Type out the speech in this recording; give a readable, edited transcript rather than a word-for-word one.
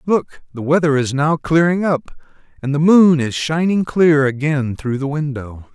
Look, the weather is now clearing up, and the moon is shining clear again through the window.